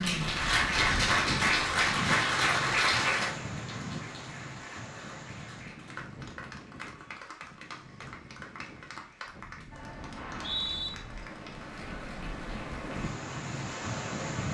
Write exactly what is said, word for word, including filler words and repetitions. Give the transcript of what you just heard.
(no speech)